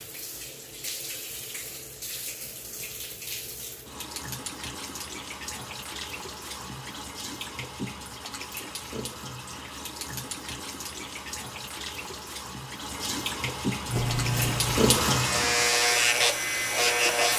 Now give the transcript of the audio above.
(no speech)